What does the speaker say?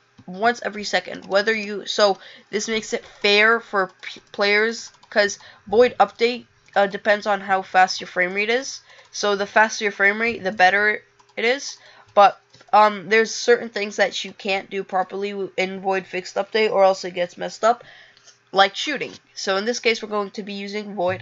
once every second. So this makes it fair for players, because Void Update depends on how fast your frame rate is. So the faster your frame rate, the better it is. But there's certain things that you can't do properly in Void Fixed Update, or else it gets messed up, like shooting. So in this case, we're going to be using Void